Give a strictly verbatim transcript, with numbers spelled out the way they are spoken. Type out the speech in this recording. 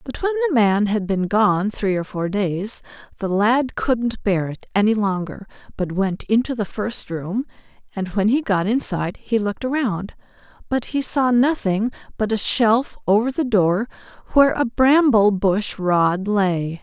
But when the man had been gone three or four days, the lad couldn't bear it any longer, but went into the first room, and when he got inside he looked around. But he saw nothing but a shelf over the door where a bramble bush rod lay.